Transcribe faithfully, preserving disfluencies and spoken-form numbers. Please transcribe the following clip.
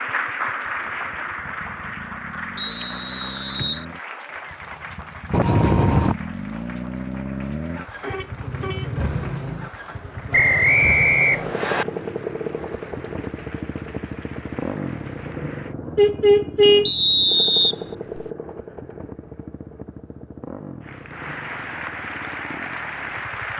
(no speech)